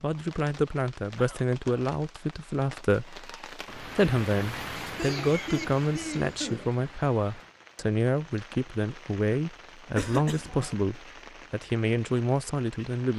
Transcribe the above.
quadruplant the planter, bursting into a loud fit of laughter. Tell him then, tell God to come and snatch you from my power. Seigneur will keep them away as long as possible, that he may enjoy more solitude and liberty.